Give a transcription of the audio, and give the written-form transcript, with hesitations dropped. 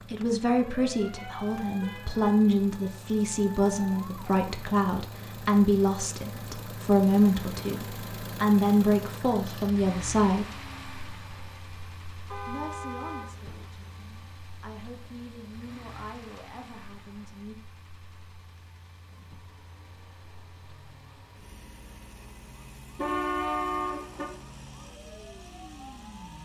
It was very pretty to behold him plunge into the fleecy bosom of a bright cloud and be lost in it for a moment or two, and then break forth from the other side. Mercy on us, little children. I hope neither you nor I will ever happen to meet.